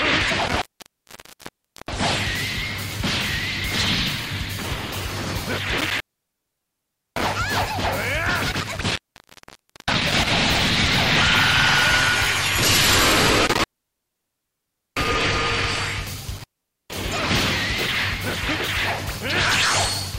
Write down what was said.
(no speech)